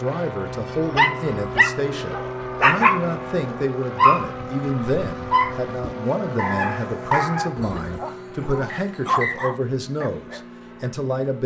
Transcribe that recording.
driver to hold him in at the station, and I do not think they would have done it even then had not one of the men had the presence of mind to put a handkerchief over his nose and to light a